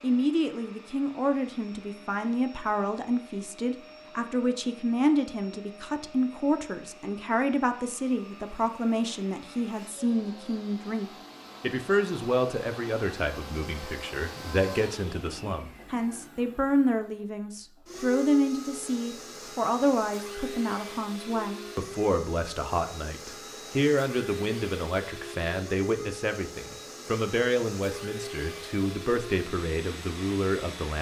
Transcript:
Immediately the king ordered him to be finely apparelled and feasted, after which he commanded him to be cut in quarters and carried about the city with the proclamation that he had seen the king drink. It refers as well to every other type of moving picture that gets into the slum. Hence, they burn their leavings, throw them into the sea, or otherwise put them out of harm's way. Before blessed a hot night. Here, under the wind of an electric fan, they witness everything, from a burial in Westminster to the birthday parade of the ruler of the land.